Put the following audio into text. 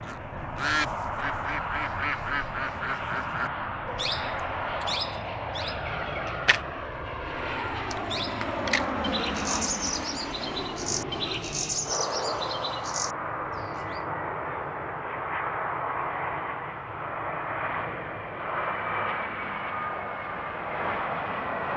(no speech)